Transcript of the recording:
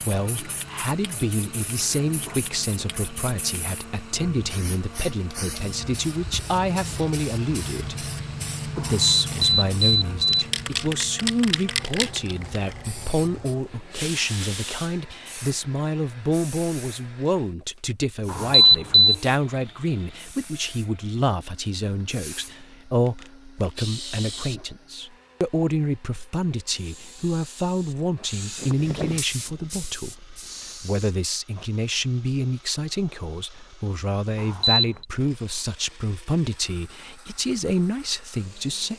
Well, had it been if the same quick sense of propriety had attended him in the peddling propensity to which I have formerly alluded. But this was by no means the case. It was soon reported that upon all occasions of the kind, the smile of Bon-Bon was wont to differ widely from the downright grin with which he would laugh at his own jokes, or welcome an acquaintance. The ordinary profundity who are found wanting in an inclination for the bottle, whether this inclination be an exciting cause, or rather a valid proof of such profundity, it is a nice thing to say.